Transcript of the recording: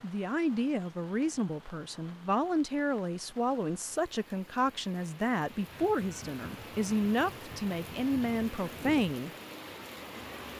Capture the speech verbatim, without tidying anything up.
The idea of a reasonable person voluntarily swallowing such a concoction as that before his dinner is enough to make any man profane.